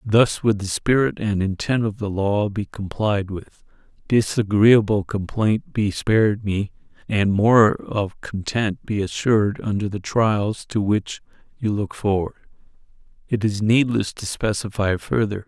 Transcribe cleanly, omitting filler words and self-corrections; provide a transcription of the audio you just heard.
Thus would the spirit and intent of the law be complied with, disagreeable complaint be spared me, and more of content be assured under the trials to which you look forward. It is needless to specify further